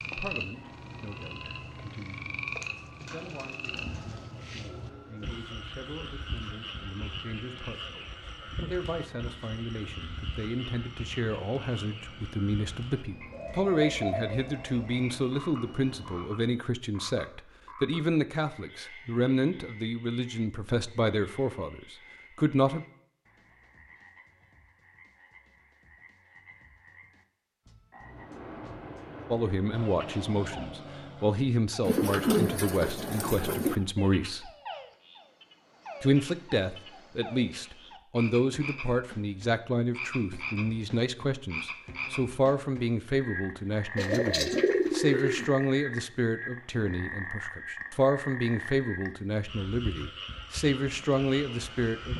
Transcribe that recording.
Parliament, no doubt, continued. John Wiley engaging several of its members in the most dangerous parts of it, and thereby satisfying the nation that they intended to share all hazards with the meanest of the people. Toleration had hitherto been so little the principle of any Christian sect that even the Catholics, the remnant of the religion professed by their forefathers, could not have follow him and watch his motions, while he himself marched into the west in quest of Prince Maurice. To inflict death, at least, on those who depart from the exact line of truth in these nice questions, so far from being favorable to national liberty, savors strongly of the spirit of tyranny and proscription. Far from being favorable to national liberty, savors strongly of the spirit of